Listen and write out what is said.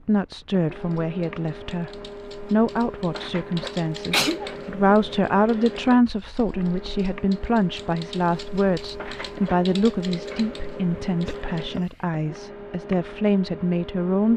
not stirred from where he had left her. No outward circumstances had roused her out of the trance of thought in which she had been plunged by his last words, and by the look of his deep, intense, passionate eyes, as their flames had made her own